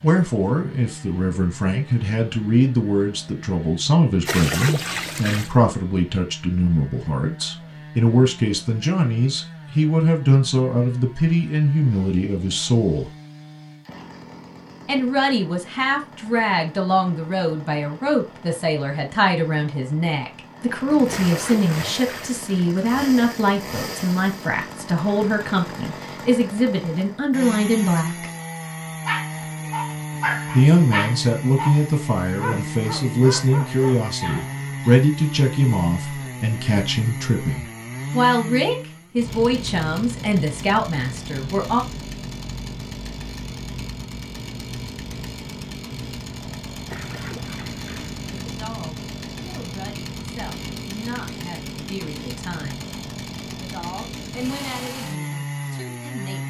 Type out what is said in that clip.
Wherefore, if the Reverend Frank had had to read the words that troubled some of his brethren, and profitably touched innumerable hearts, in a worse case than Johnny's, he would have done so out of the pity and humility of his soul. And Ruddy was half dragged along the road by a rope the sailor had tied around his neck. The cruelty of sending a ship to sea without enough lifeboats and life rafts to hold her company is exhibited and underlined in black. The young man sat looking at the fire with a face of listening curiosity, ready to check him off and catch him tripping. While Rick, his boy chums, and the scoutmaster were all... Ruddy himself did not have a very good time. The dog, and went at it again.